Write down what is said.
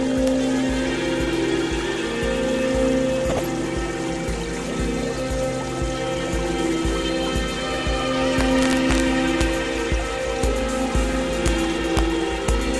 (no speech)